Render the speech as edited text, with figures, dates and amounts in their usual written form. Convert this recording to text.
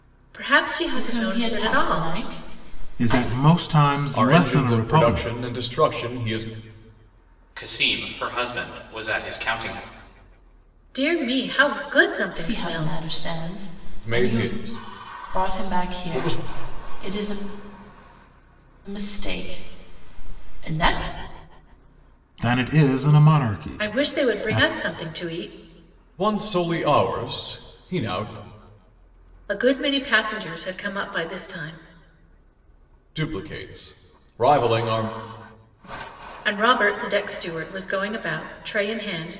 Perhaps she hasn't noticed it at all. Is at most times less than a republic. Production and destruction he is... Kasim, her husband, was at his counting room. Dear me, how good something smells. See how he understands. Made his. Brought him back here. It is a mistake. And that... Than it is in a monarchy. I wish they would bring us something to eat. Once solely ours, he now... A good many passengers had come up by this time. Duplicates, rivaling our... And Robert, the deck steward, was going about, tray in hand,